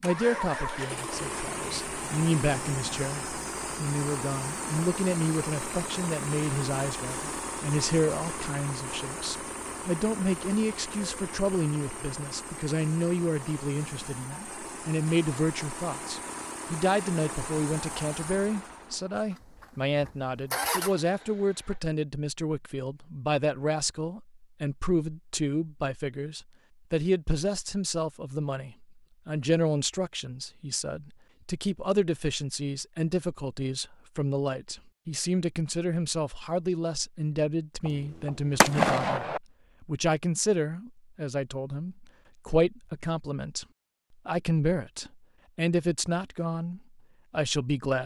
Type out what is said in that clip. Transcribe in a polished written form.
My dear Copperfield, said Travis, leaning back in his chair when they were gone, and looking at me with an affection that made his eyes red, and his hair all kinds of shapes. I don't make any excuse for troubling you with business, because I know you are deeply interested in that, and it may divert your thoughts. He died the night before we went to Canterbury, said I. My aunt nodded. It was afterwards pretended to Mr. Wickfield, by that rascal, and proved, too, by figures, that he had possessed himself of the money, on general instructions, he said, to keep other deficiencies and difficulties from the light. He seemed to consider himself hardly less indebted to me than to Mr. Micawber, which I consider, as I told him, quite a compliment. I can bear it, and if it's not gone, I shall be glad.